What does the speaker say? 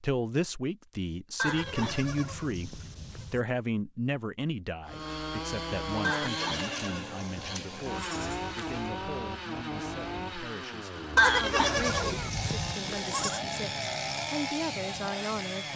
Till this week, the city continued free, there having never any died, except that one Frenchman whom I mentioned before, within the whole 97 parishes. Recent, 1666, and the others are in honor of